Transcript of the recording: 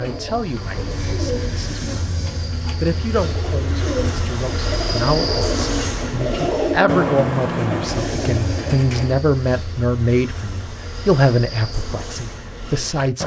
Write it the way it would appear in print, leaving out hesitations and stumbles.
I tell you my name is Mr. But if you don't call me Mr. Wilson, then I'll always do. And if you ever go muffling yourself again with things never meant nor made for you, you'll have an apoplexy. Besides,